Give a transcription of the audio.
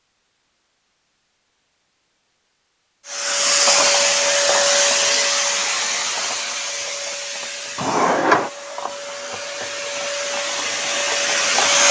(no speech)